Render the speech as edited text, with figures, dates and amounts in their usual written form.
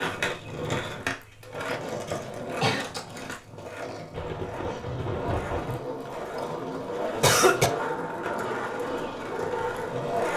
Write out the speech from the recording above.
(no speech)